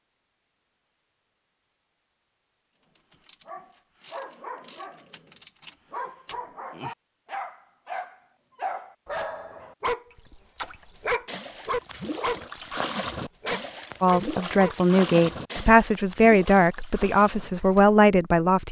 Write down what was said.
Walls of dreadful Newgate. This passage was very dark, but the offices were well lighted by lofty